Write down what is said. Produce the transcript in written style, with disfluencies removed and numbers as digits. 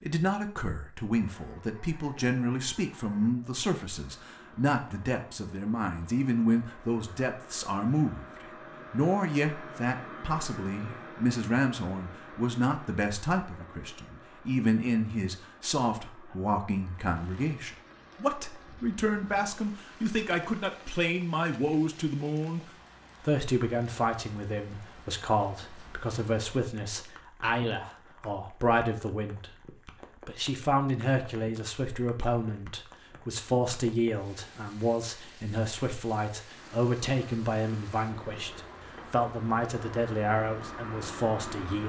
It did not occur to Wingfold that people generally speak from the surfaces, not the depths of their minds, even when those depths are moved, nor yet that possibly Mrs. Ramshorn was not the best type of a Christian, even in his soft-walking congregation. "What?" returned Bascom. "You think I could not plain my woes to the moon?" First who began fighting with him was called, because of her swiftness, Isla, or Bride of the Wind. But she found in Hercules a swifter opponent, was forced to yield, and was, in her swift flight, overtaken by him and vanquished, felt the might of the deadly arrows, and was forced to yield.